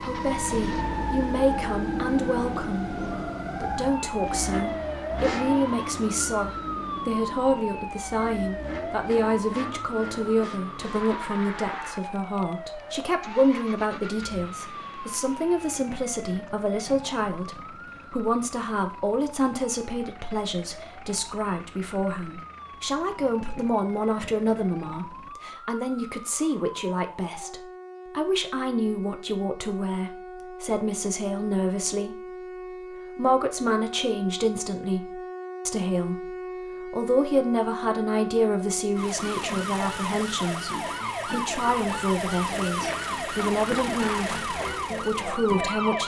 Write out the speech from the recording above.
Oh, Bessie, you may come and welcome, but don't talk so. It really makes me sob. They had hardly uttered the sighing that the eyes of each called to the other to bring up from the depths of her heart. She kept wondering about the details, with something of the simplicity of a little child who wants to have all its anticipated pleasures described beforehand. Shall I go and put them on one after another, Mamma? And then you could see which you like best. I wish I knew what you ought to wear, said Mrs. Hale nervously. Margaret's manner changed instantly. Mr. Hale, although he had never had an idea of the serious nature of their apprehensions, he triumphed over their fears with an evident relief which proved how much